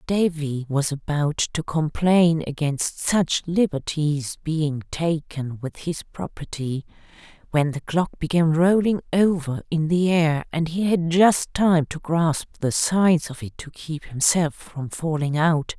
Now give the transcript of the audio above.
Davy was about to complain against such liberties being taken with his property, when the clock began rolling over in the air, and he had just time to grasp the sides of it to keep himself from falling out,